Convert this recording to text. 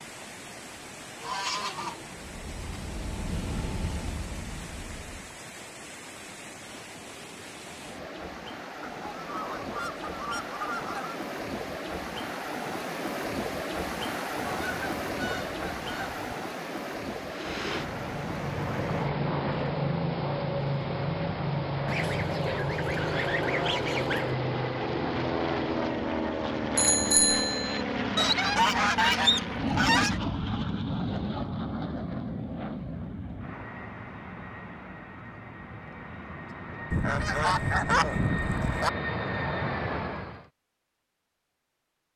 (no speech)